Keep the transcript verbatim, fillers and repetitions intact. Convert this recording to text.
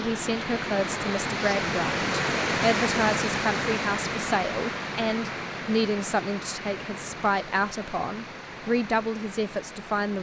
We sent her clothes to Mister Gradgrind, advertised his country house for sale, and, needing something to take his spite out upon, redoubled his efforts to find the